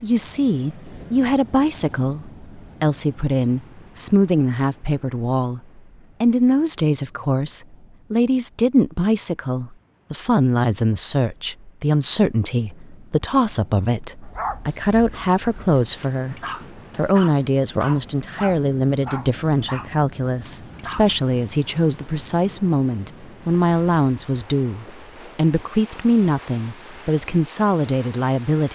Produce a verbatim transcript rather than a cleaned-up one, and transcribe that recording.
"You see, you had a bicycle," Elsie put in, smoothing the half-papered wall. "And in those days, of course, ladies didn't bicycle." "The fun lies in the search, the uncertainty, the toss-up of it." I cut out half her clothes for her. Her own ideas were almost entirely limited to differential calculus, especially as he chose the precise moment when my allowance was due, and bequeathed me nothing but his consolidated liability